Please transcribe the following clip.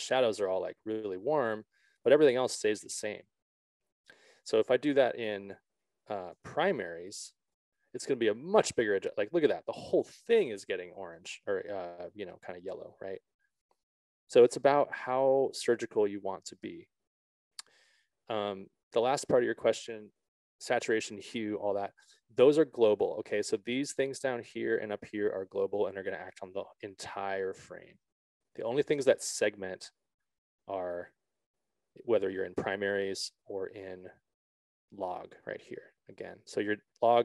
shadows are all like really warm, but everything else stays the same. So if I do that in primaries, it's going to be a much bigger, like, look at that. The whole thing is getting orange or, you know, kind of yellow, right? So it's about how surgical you want to be. The last part of your question, saturation, hue, all that, those are global. Okay, so these things down here and up here are global and are going to act on the entire frame. The only things that segment are whether you're in primaries or in log right here again. So your log